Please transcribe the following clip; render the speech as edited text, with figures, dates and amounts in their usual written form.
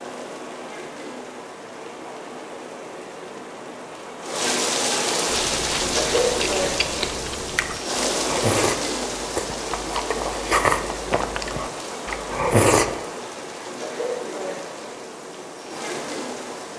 (no speech)